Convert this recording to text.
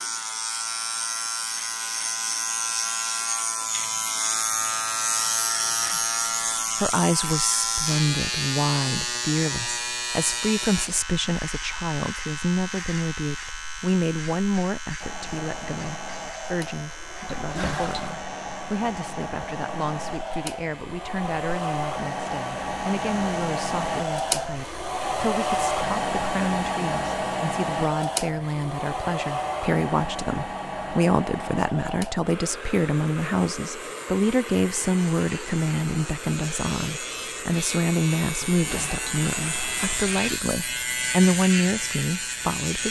Her eyes were splendid, wide, fearless, as free from suspicion as a child who has never been rebuked. We made one more effort to be let go, urgent, but rather horrible. We had to sleep after that long sweep through the air, but we turned out early enough the next day, and again we rose softly up the height, till we could top the crowning trees and see the broad, fair land at our pleasure. Perry watched them. We all did, for that matter, till they disappeared among the houses. The leader gave some word of command and beckoned us on, and the surrounding mass moved a step nearer. Acted lightly, and the one nearest me followed his